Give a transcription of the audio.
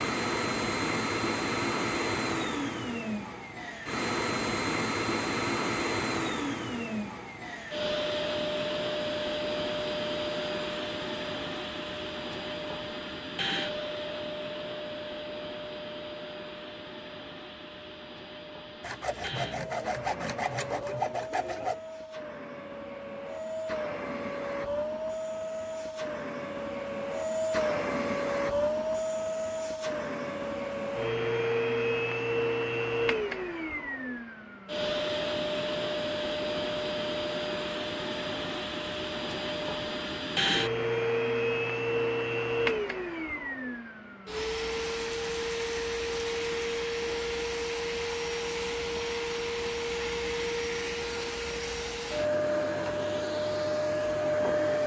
(no speech)